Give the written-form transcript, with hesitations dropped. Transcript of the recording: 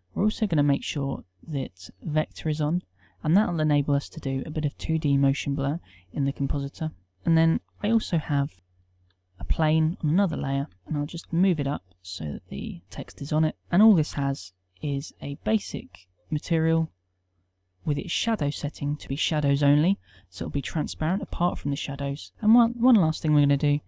We're also going to make sure that vector is on, and that will enable us to do a bit of 2D motion blur in the compositor. And then I also have a plane on another layer, and I'll just move it up so that the text is on it. And all this has is a basic material with its shadow setting to be shadows only, so it'll be transparent apart from the shadows. And one last thing we're going to do